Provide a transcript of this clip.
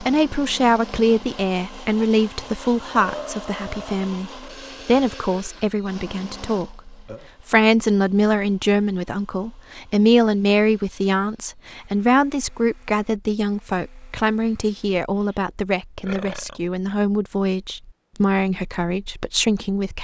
An April shower cleared the air and relieved the full hearts of the happy family. Then, of course, everyone began to talk. Franz and Ludmilla in German with Uncle, Emil and Mary with the aunts, and round this group gathered the young folk, clamouring to hear all about the wreck and the rescue and the homeward voyage, admiring her courage, but shrinking with